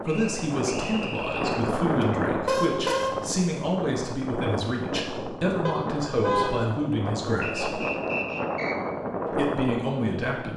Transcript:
For this he was tantalized with food and drink, which, seeming always to be within his reach, ever mocked his hopes by eluding his grasp. It being only adapted